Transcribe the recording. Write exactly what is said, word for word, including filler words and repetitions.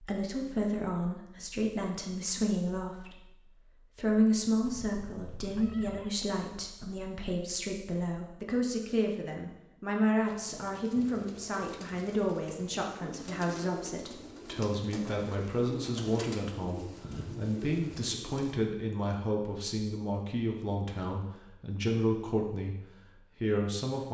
A little further on a street lantern was swinging aloft, throwing a small circle of dim yellowish light on the unpaved street below. "The coast is clear for them. My Marats are hidden from sight behind the doorways and shop fronts of the houses opposite." Tells me that my presence is wanted at home, and being disappointed in my hope of seeing the Marquis of Longtown and General Courtenay here, some of